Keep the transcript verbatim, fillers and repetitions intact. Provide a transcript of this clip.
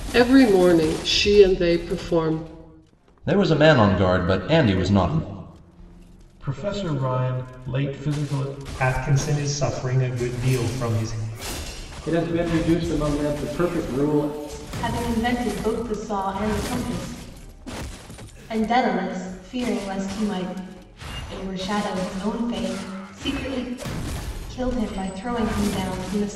Every morning, she and they perform. There was a man on guard, but Andy was not. Professor Ryan, late physical Atkinson is suffering a good deal from his... It has been reduced among them to perfect rule. Having invented both the saw and the compass. And Daedalus, fearing lest he might overshadow his own fate, secretly killed him by throwing him down from the